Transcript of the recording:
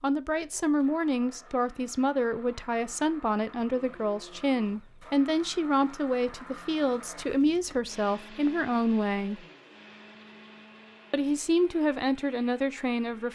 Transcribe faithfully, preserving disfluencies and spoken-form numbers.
On the bright summer mornings, Dorothy's mother would tie a sunbonnet under the girl's chin, and then she romped away to the fields to amuse herself in her own way. But he seemed to have entered another train of